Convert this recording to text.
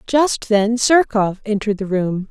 Just then Surkov entered the room.